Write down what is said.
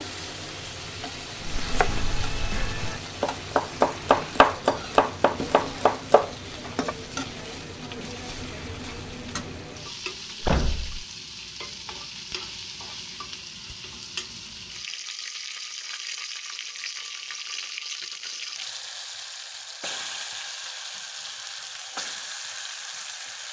(no speech)